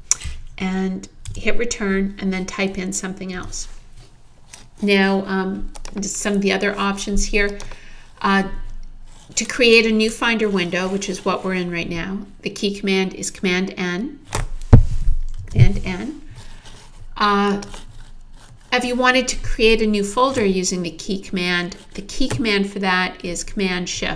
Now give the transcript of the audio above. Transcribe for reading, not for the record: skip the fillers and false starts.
and hit return, and then type in something else. Now, just some of the other options here. To create a new Finder window, which is what we're in right now, the key command is Command N. Command N. If you wanted to create a new folder using the key command for that is Command Shift.